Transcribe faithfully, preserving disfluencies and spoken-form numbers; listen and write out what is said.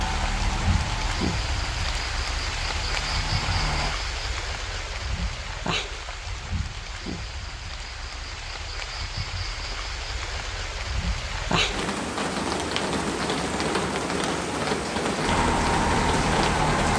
(no speech)